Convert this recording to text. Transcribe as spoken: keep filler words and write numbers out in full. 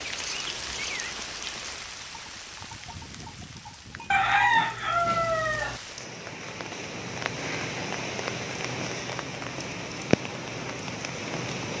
(no speech)